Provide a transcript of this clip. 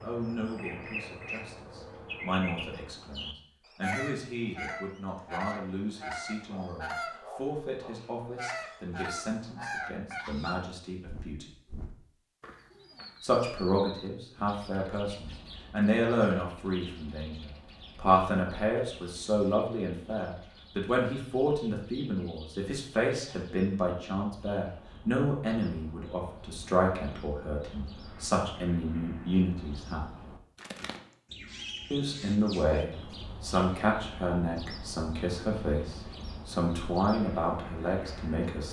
O noble piece of justice, mine author exclaims, and who is he that would not rather lose his seat in Rome, forfeit his office, than give sentence against the majesty of beauty? Such prerogatives have fair persons, and they alone are free from danger. Parthenopaeus was so lovely and fair, that when he fought in the Theban wars, if his face had been by chance bare, no enemy would offer to strike at or hurt him. Such unities have. Who's in the way? Some catch her neck, some kiss her face, some twine about her legs to make her